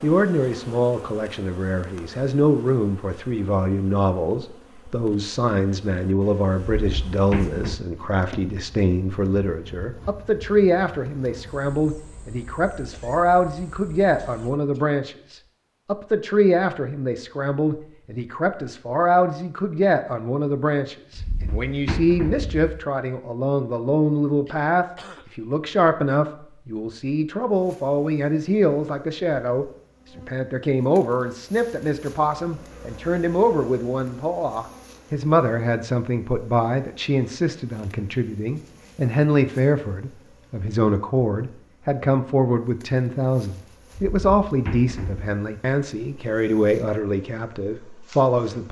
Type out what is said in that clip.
The ordinary small collection of rarities has no room for 3-volume novels, those signs manual of our British dullness and crafty disdain for literature. Up the tree after him they scrambled, and he crept as far out as he could get on one of the branches. Up the tree after him they scrambled, and he crept as far out as he could get on one of the branches. And when you see mischief trotting along the lone little path, if you look sharp enough, you will see trouble following at his heels like a shadow. Mr. Panther came over and sniffed at Mr. Possum and turned him over with one paw. His mother had something put by that she insisted on contributing, and Henley Fairford, of his own accord, had come forward with 10,000. It was awfully decent of Henley. Nancy, carried away utterly captive, follows the